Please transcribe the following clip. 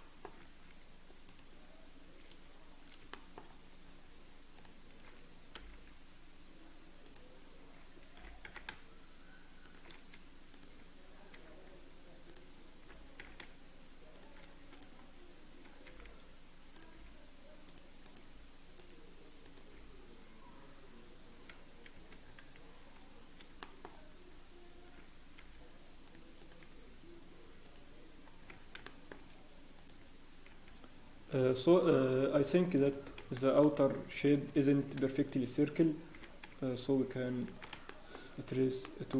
I think that the outer shape isn't perfectly circle, so we can trace to